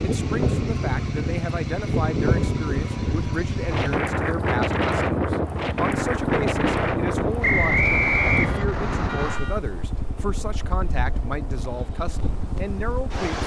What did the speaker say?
It springs from the fact that they have identified their experience with rigid adherence to their past customs. On such a basis, it is wholly logical to fear intercourse with others, for such contact might dissolve custom, and narrow cliques